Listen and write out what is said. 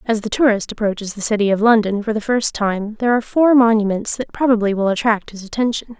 As the tourist approaches the City of London for the first time, there are 4 monuments that probably will attract his attention.